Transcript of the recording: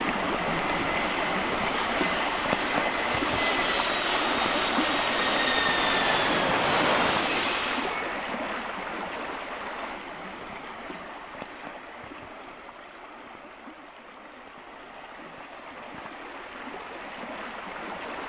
(no speech)